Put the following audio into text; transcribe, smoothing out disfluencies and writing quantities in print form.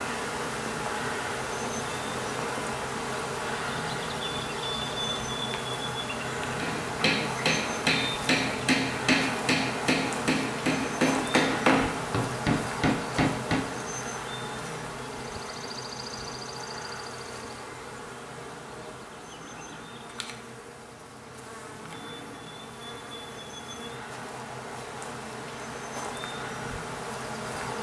(no speech)